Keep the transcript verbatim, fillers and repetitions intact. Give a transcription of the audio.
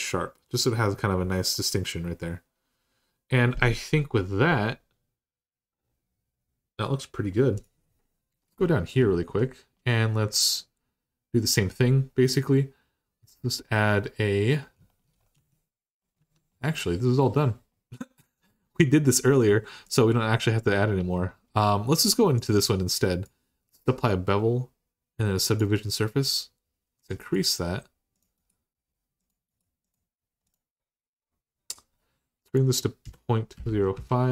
sharp, just so it has kind of a nice distinction right there. And I think with that, that looks pretty good. Go down here really quick, and let's do the same thing, basically. Let's just add a... Actually, this is all done. We did this earlier, so we don't actually have to add anymore. Um, let's just go into this one instead. Let's apply a bevel and then a subdivision surface. Let's increase that. Let's bring this to zero point zero five.